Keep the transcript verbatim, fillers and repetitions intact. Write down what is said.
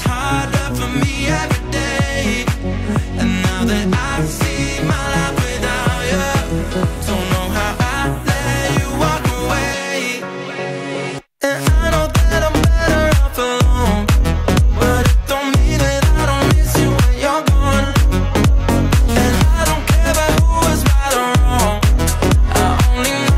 harder for me every day. And now that I see my life without you, don't know how I let you walk away. And I know that I'm better off alone, but it don't mean that I don't miss you when you're gone. And I don't care about who was right or wrong, I only know